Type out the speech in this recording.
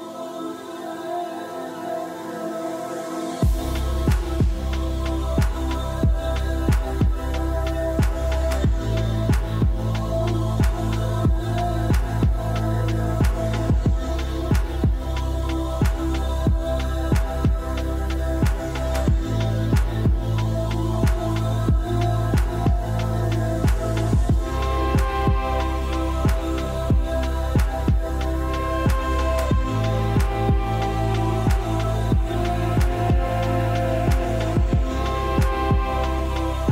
(no speech)